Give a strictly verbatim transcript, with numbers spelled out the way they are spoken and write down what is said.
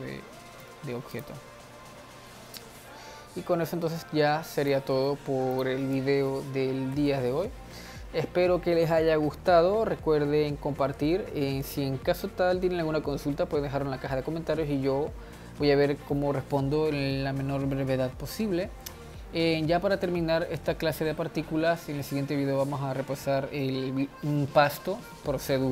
de, de objeto. Y con eso entonces ya sería todo por el video del día de hoy. Espero que les haya gustado. Recuerden compartir. Eh, si en caso tal tienen alguna consulta, pueden dejarlo en la caja de comentarios y yo voy a ver cómo respondo en la menor brevedad posible. Eh, ya para terminar esta clase de partículas, en el siguiente video vamos a repasar el, un pasto procedural.